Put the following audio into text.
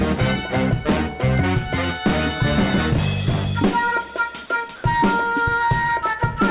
(no speech)